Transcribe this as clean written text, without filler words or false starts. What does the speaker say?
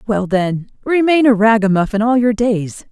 Well then, remain a ragamuffin all your days.